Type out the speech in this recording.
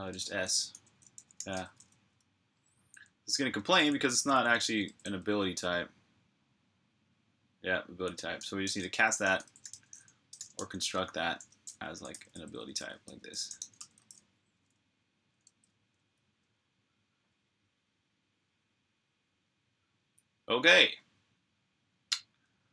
Just S. Yeah. It's going to complain because it's not actually an ability type. Yeah, ability type. So we just need to cast that or construct that as like an ability type like this. Okay.